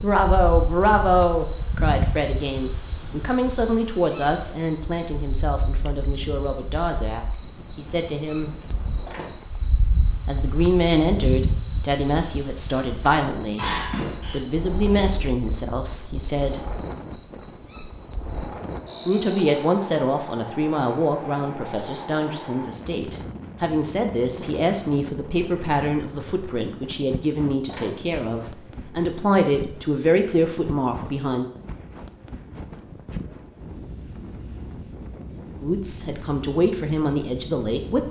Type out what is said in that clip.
"Bravo! Bravo!" cried Fred again, and coming suddenly towards us, and planting himself in front of Monsieur Robert Darzac, he said to him. As the Green Man entered, Daddy Mathieu had started violently, but visibly mastering himself, he said: "Rouletabille at once set off on a 3-mile walk round Professor Stangerson's estate. Having said this, he asked me for the paper pattern of the footprint which he had given me to take care of, and applied it to a very clear footmark behind. Boots had come to wait for him on the edge of the lake with